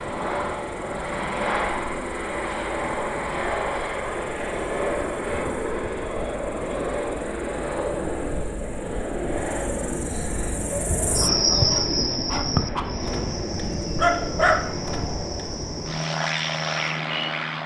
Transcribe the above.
(no speech)